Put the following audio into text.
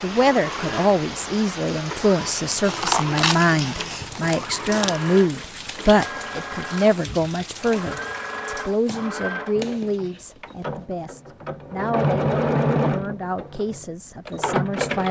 The weather could always easily influence the surface of my mind, my external mood, but it could never go much further. Explosions of green leaves at the best. Now they looked like burned-out cases of the summer's fire.